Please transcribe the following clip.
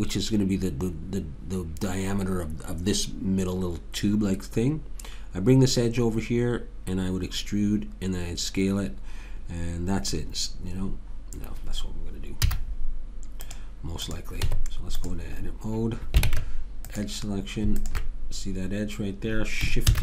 which is going to be the diameter of this middle little tube-like thing. I bring this edge over here, and I would extrude, and then I'd scale it, and that's it. You know, no, that's what we're going to do, most likely. So let's go into edit mode, edge selection. See that edge right there? Shift